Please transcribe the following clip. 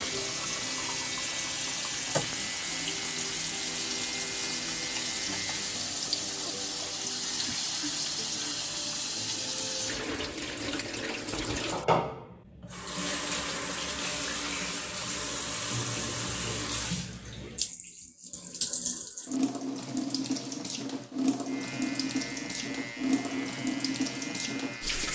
(no speech)